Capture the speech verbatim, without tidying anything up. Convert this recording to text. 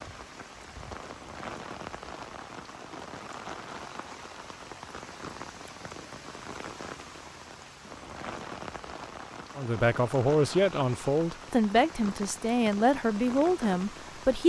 On the back of a horse yet unfold. Then begged him to stay and let her behold him, but he